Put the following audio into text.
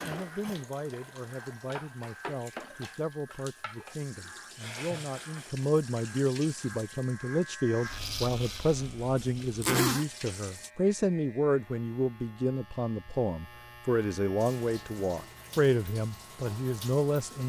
I have been invited, or have invited myself, to several parts of the kingdom, and will not incommode my dear Lucy by coming to Lichfield, while her present lodging is of any use to her. Pray send me word when you will begin upon the poem, for it is a long way to walk. Afraid of him, but he is no less